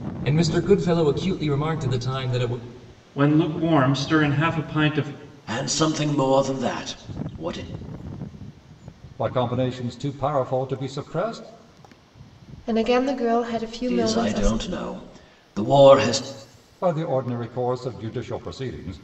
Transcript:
And Mr. Goodfellow acutely remarked at the time that it would... When lukewarm, stir in half a pint of... And something more than that. What combination's too powerful to be suppressed? And again the girl had a few moments... I don't know. The war has... By the ordinary course of judicial proceedings,